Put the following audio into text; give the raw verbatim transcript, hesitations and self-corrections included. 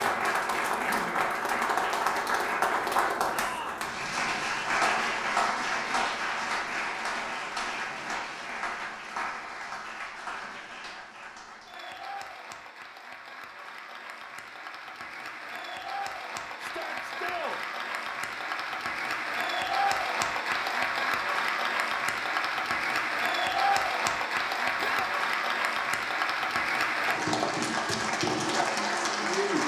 (no speech)